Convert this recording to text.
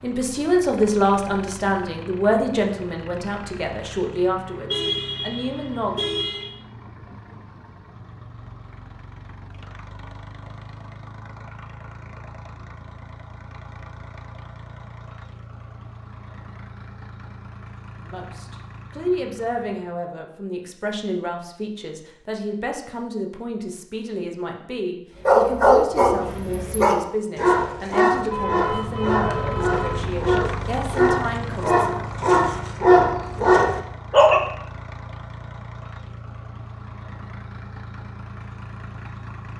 In pursuance of this last understanding, the worthy gentlemen went out together shortly afterwards, and Newman Noggs most. Clearly observing, however, from the expression in Ralph's features that he had best come to the point as speedily as might be, he composed himself for more serious business, and entered upon the pith and matter of his negotiation. Yes, and time costs.